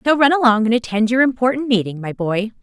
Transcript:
So run along and attend your important meeting, my boy.